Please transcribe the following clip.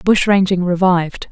Bushranging revived.